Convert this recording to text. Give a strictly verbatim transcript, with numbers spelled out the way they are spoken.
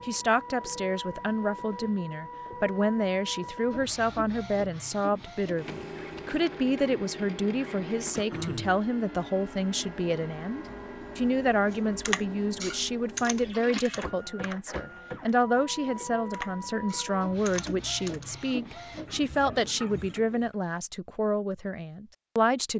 She stalked upstairs with unruffled demeanour, but when there she threw herself on her bed and sobbed bitterly. Could it be that it was her duty for his sake to tell him that the whole thing should be at an end? She knew that arguments would be used which she would find it very difficult to answer, and although she had settled upon certain strong words which she would speak, she felt that she would be driven at last to quarrel with her aunt. Obliged to